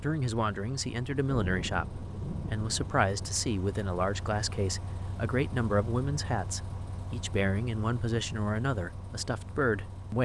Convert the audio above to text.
During his wanderings he entered a millinery shop, and was surprised to see within a large glass case a great number of women's hats, each bearing in one position or another a stuffed bird.